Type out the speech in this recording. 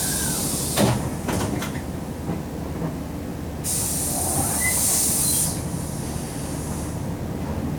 (no speech)